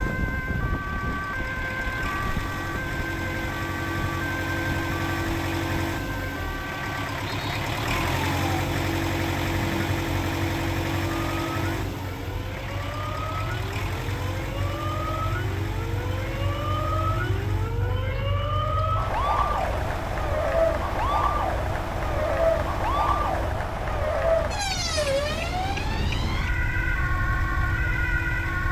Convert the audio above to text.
(no speech)